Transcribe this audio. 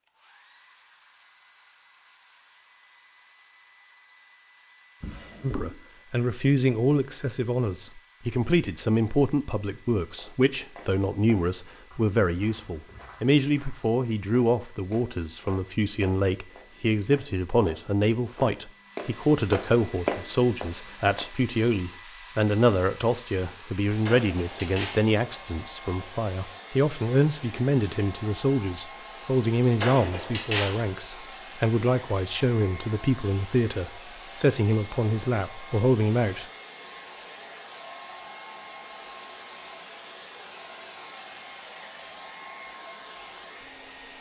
And refusing all excessive honours. He completed some important public works, which, though not numerous, were very useful. Immediately before he drew off the waters from the Fucine lake, he exhibited upon it a naval fight. He quartered a cohort of soldiers at Puteoli, and another at Ostia, to be in readiness against any accidents from fire. He often earnestly commended him to the soldiers, holding him in his arms before their ranks, and would likewise show him to the people in the theatre, setting him upon his lap, or holding him out.